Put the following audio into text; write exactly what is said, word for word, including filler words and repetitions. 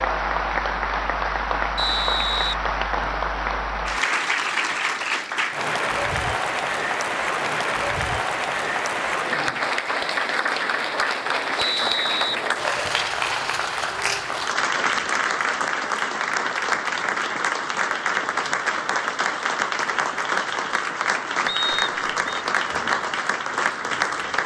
(no speech)